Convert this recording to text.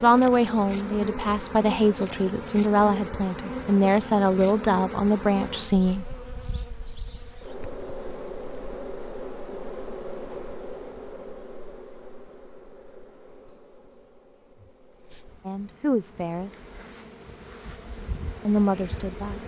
But on their way home they had to pass by the hazel tree that Cinderella had planted, and there sat a little dove on the branch singing. "And who is fairest?" And the mother stood by.